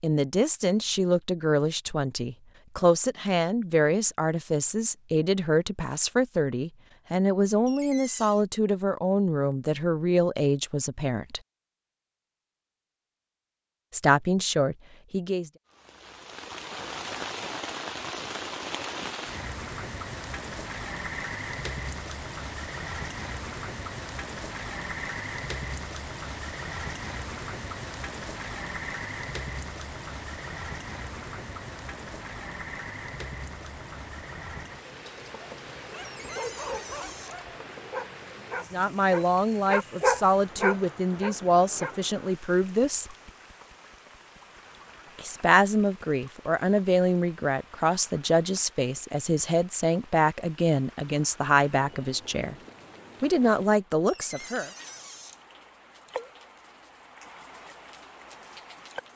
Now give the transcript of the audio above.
In the distance she looked a girlish 20. Close at hand, various artifices aided her to pass for 30, and it was only in the solitude of her own room that her real age was apparent. Stopping short, he gazed. Not my long life of solitude within these walls sufficiently proved this? A spasm of grief or unavailing regret crossed the judge's face as his head sank back again against the high back of his chair. We did not like the looks of her.